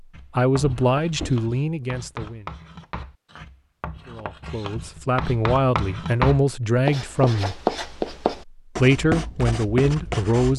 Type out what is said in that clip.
I was obliged to lean against the wind. Overall clothes flapping wildly and almost dragged from me. Later, when the wind arose